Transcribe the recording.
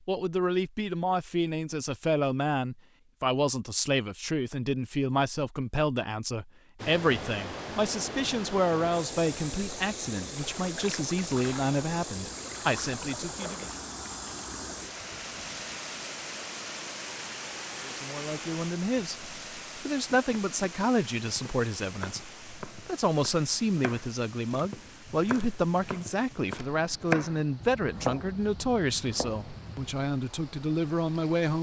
What would the relief be to my feelings as a fellow man if I wasn't a slave of truth and didn't feel myself compelled to answer everything? My suspicions were aroused by a complete accident which might just as easily not have happened. I simply took you to be a more likely one than his. But there's nothing but psychology to support his evidence. That's almost unseemly with his ugly mug, while you hit the mark exactly, for the rascal is an inveterate drunkard and notoriously so. Which I undertook to deliver on my way home.